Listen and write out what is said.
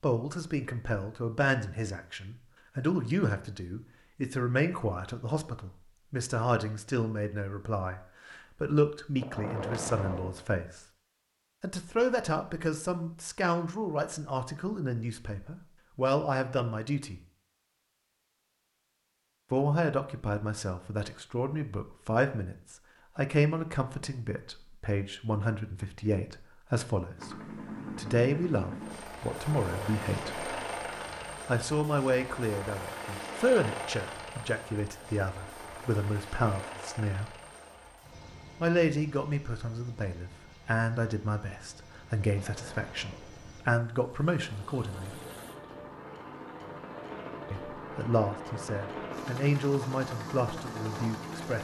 Bold has been compelled to abandon his action, and all you have to do is to remain quiet at the hospital." Mr. Harding still made no reply, but looked meekly into his son-in-law's face. "And to throw that up because some scoundrel writes an article in a newspaper? Well, I have done my duty. Before I had occupied myself with that extraordinary book 5 minutes, I came on a comforting bit, page 158, as follows. "Today we love what tomorrow we hate." I saw my way clear directly. "Furniture!" ejaculated the other, with a most powerful sneer. My lady got me put under the bailiff, and I did my best, and gained satisfaction, and got promotion accordingly. At last, he said, and angels might have blushed at the rebuke expressed